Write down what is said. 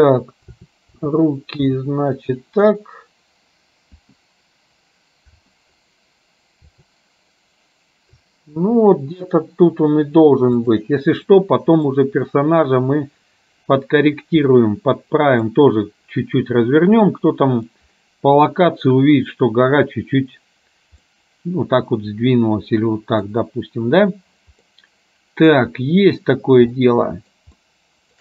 Так, руки, значит, так. Ну вот где-то тут он и должен быть. Если что, потом уже персонажа мы подкорректируем, подправим, тоже чуть-чуть развернем. Кто там по локации увидит, что гора чуть-чуть, ну так вот сдвинулась, или вот так, допустим, да? Так, есть такое дело.